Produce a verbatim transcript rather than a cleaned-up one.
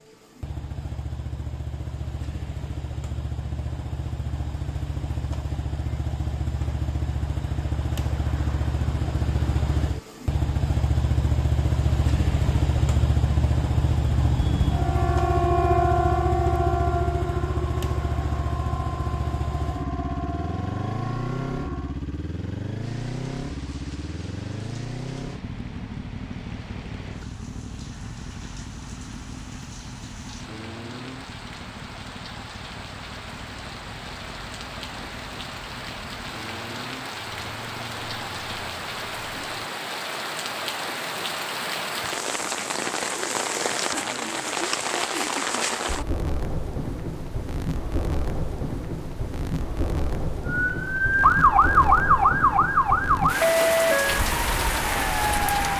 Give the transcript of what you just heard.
(no speech)